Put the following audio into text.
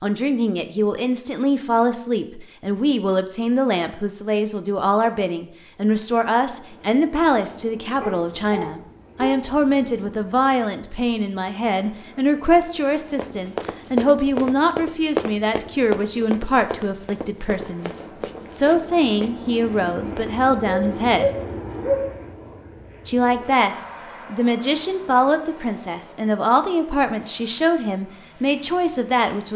On drinking it, he will instantly fall asleep, and we will obtain the lamp whose slaves will do all our bidding, and restore us and the palace to the capital of China. I am tormented with a violent pain in my head, and request your assistance, and hope you will not refuse me that cure which you impart to afflicted persons." So saying, he arose, but held down his head. "Which you like best?" The magician followed the princess, and of all the apartments she showed him, made choice of that which